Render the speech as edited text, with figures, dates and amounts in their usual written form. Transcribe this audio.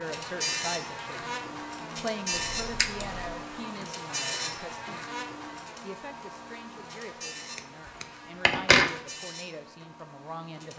a certain size of fish, playing the fortepiano pianissimo because the effect is strangely irritating to the nerves and reminds you of the tornado seen from the wrong end of